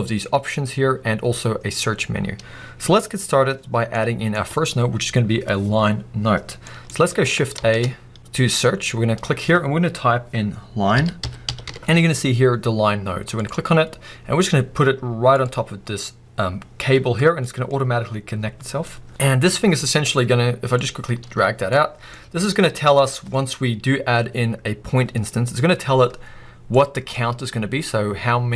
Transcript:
of these options here and also a search menu. So let's get started by adding in our first note, which is going to be a line note. So let's go Shift A to search. We're going to click here and we're going to type in line. And you're going to see here the line note. So we're going to click on it and we're just going to put it right on top of this cable here, and it's going to automatically connect itself. And this thing is essentially going to, if I just quickly drag that out, this is going to tell us once we do add in a point instance, it's going to tell it what the count is going to be. So how many